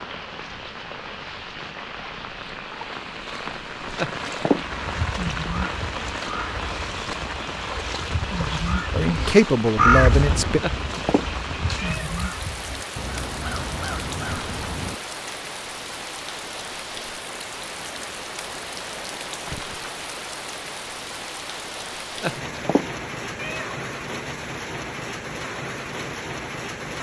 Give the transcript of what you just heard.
Incapable of love in its bit.